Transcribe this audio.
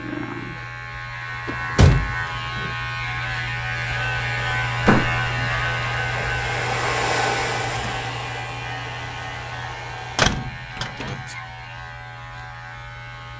(no speech)